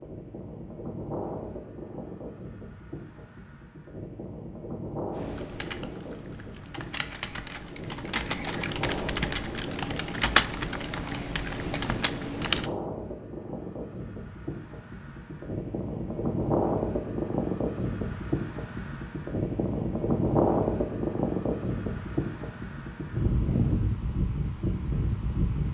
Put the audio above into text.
(no speech)